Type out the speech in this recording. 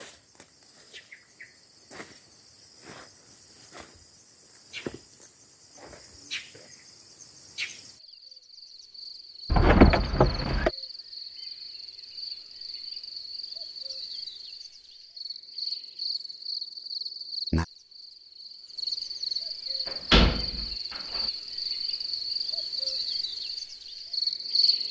(no speech)